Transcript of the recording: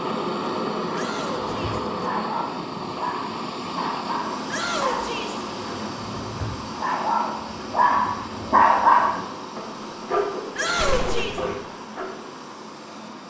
(no speech)